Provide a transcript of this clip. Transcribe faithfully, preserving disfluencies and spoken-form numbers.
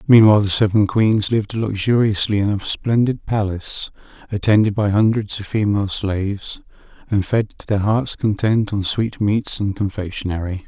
Meanwhile, the seven queens lived luxuriously in a splendid palace, attended by hundreds of female slaves, and fed to their heart's content on sweetmeats and confectionery.